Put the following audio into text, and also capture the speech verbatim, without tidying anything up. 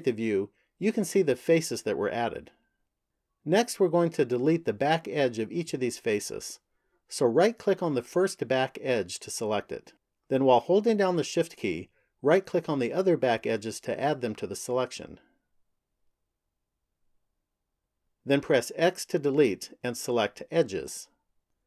the view, you can see the faces that were added. Next, we're going to delete the back edge of each of these faces. So right-click on the first back edge to select it. Then while holding down the Shift key, right-click on the other back edges to add them to the selection. Then press X to delete and select Edges.